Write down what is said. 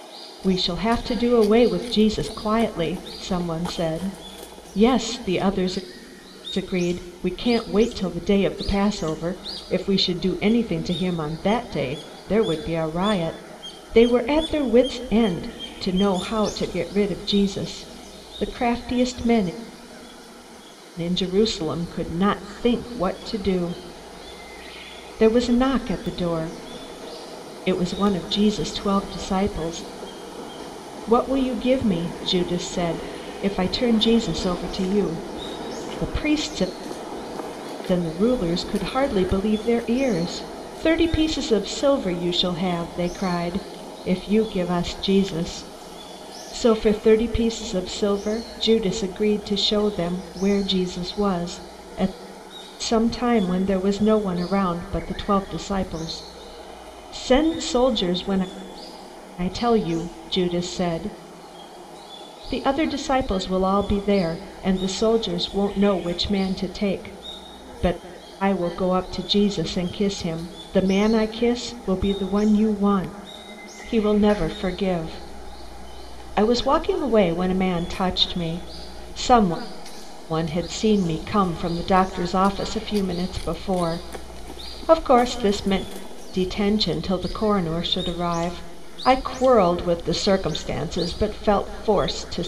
"We shall have to do away with Jesus quietly," someone said. "Yes," the others agreed. "We can't wait till the day of the Passover. If we should do anything to him on that day, there would be a riot." They were at their wits' end to know how to get rid of Jesus. The craftiest men in Jerusalem could not think what to do. There was a knock at the door. It was one of Jesus' 12 disciples. "What will you give me," Judas said, "if I turn Jesus over to you?" The priests and the rulers could hardly believe their ears. 30 pieces of silver you shall have," they cried, "if you give us Jesus." So for 30 pieces of silver, Judas agreed to show them where Jesus was, at some time when there was no one around but the 12 disciples. "Send soldiers when I tell you," Judas said. "The other disciples will all be there, and the soldiers won't know which man to take. But I will go up to Jesus and kiss him. The man I kiss will be the one you want. He will never forgive." I was walking away when a man touched me. Someone had seen me come from the doctor's office a few minutes before. Of course, this meant detention till the coroner should arrive. I quarreled with the circumstances, but felt forced to